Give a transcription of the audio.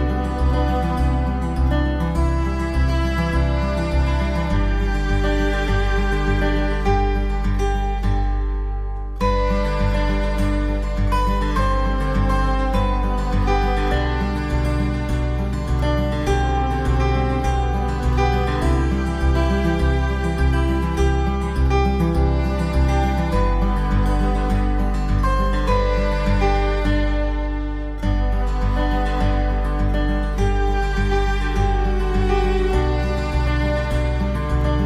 (no speech)